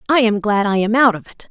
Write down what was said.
I am glad I am out of it.